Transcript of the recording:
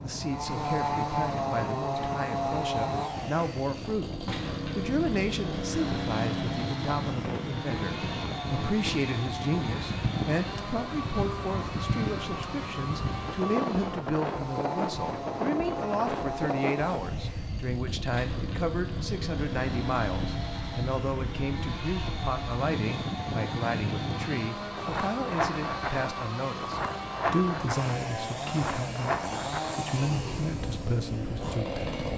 The seed so carefully planted by the Most High in Prussia now bore fruit. The German nation sympathized with the indomitable inventor, appreciated his genius, and promptly poured forth a stream of subscriptions to enable him to build another vessel. It remained aloft for 38 hours, during which time it covered 690 miles, and although it came to grief upon alighting, by colliding with a tree, the final incident passed unnoticed. Do desire this of Keith Albert, which many momentous persons restrict.